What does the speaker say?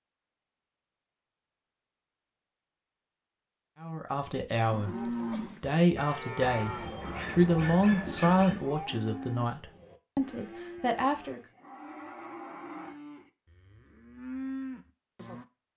Hour after hour, day after day, through the long, silent watches of the night. That after